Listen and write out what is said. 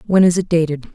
When is it dated?